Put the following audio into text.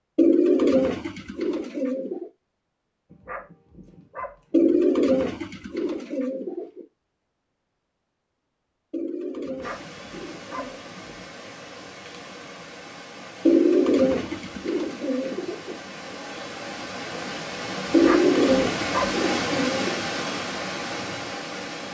(no speech)